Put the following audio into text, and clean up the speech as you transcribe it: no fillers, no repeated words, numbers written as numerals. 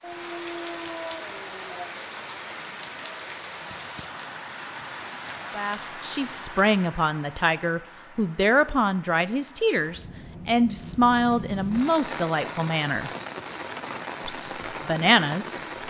She sprang upon the tiger, who thereupon dried his tears and smiled in a most delightful manner. "Bananas!